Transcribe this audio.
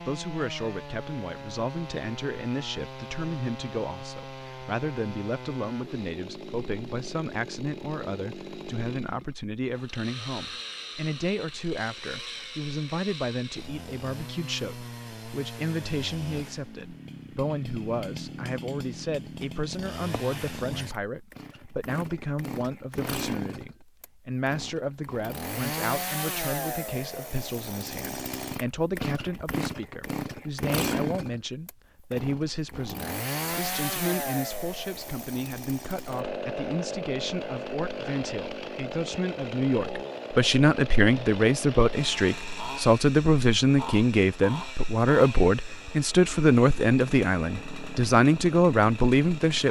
Those who were ashore with Captain White, resolving to enter in this ship, determined him to go also, rather than be left alone with the natives, hoping, by some accident or other, to have an opportunity of returning home. And a day or two after, he was invited by them to eat a barbecued shoat, which invitation he accepted. Bowen, who was, I have already said, a prisoner on board the French pirate, but now become one of the fraternity, and master of the Grab, went out and returned with a case of pistols in his hand, and told the captain of the Speaker, whose name I won't mention, that he was his prisoner. This gentleman and his whole ship's company had been cut off at the instigation of Ort Van Til, a Dutchman of New York. But she not appearing, they raised their boat a streak, salted the provision the king gave them, put water aboard, and stood for the north end of the island, designing to go around, believing their ship